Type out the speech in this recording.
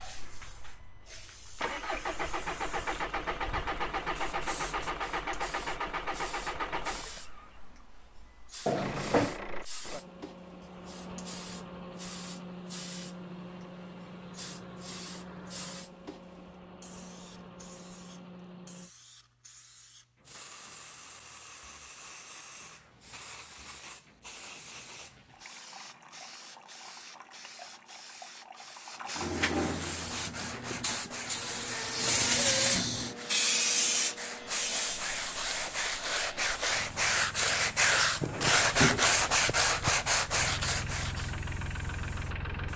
(no speech)